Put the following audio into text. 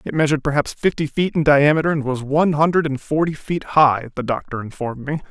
It measured perhaps 50 feet in diameter and was 140 feet high, the doctor informed me.